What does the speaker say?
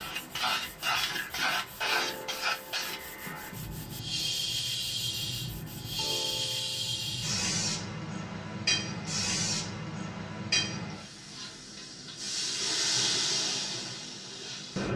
(no speech)